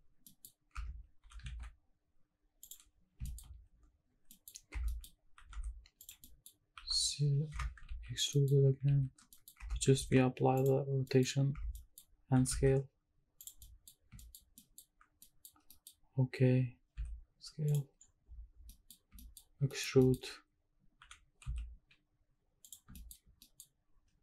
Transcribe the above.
Extrude it again. Just we apply the rotation and scale. Okay, scale, extrude.